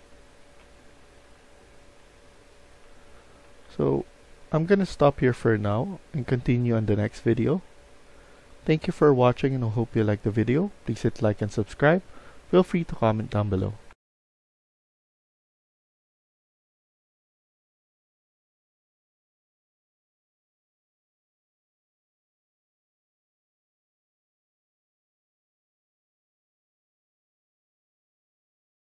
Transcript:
So I'm gonna stop here for now and continue on the next video. Thank you for watching, and I hope you liked the video. Please hit like and subscribe. Feel free to comment down below.